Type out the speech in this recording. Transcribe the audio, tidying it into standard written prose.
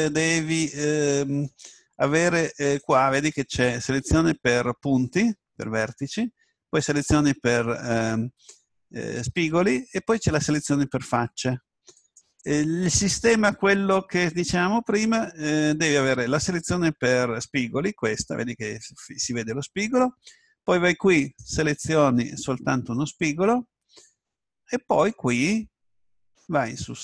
devi avere qua, vedi che c'è selezione per punti, per vertici, poi selezioni per spigoli e poi c'è la selezione per facce. Il sistema, quello che dicevamo prima, devi avere la selezione per spigoli, questa, vedi che si vede lo spigolo, poi vai qui, selezioni soltanto uno spigolo e poi qui vai su